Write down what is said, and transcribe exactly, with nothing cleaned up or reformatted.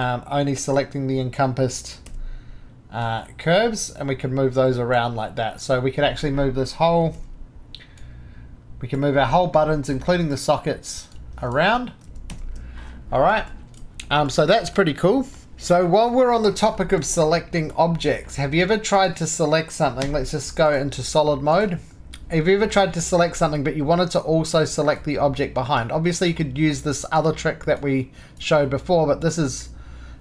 um, only selecting the encompassed uh, curves, and we can move those around like that. So we could actually move this whole, we can move our whole buttons, including the sockets, around. All right, um, so that's pretty cool. So while we're on the topic of selecting objects, have you ever tried to select something? Let's just go into solid mode. Have you ever tried to select something but you wanted to also select the object behind? Obviously you could use this other trick that we showed before, but this is